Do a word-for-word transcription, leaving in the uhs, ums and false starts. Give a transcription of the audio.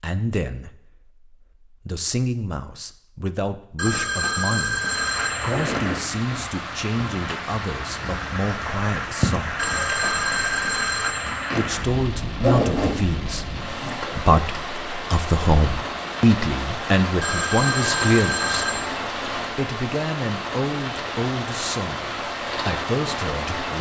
And then the Singing Mouse, without wish of mine, caused these scenes to change into others but more quiet songs, which told not of the fields, but of the home. Sweetly and with wondrous clearness, it began an old, old song I first heard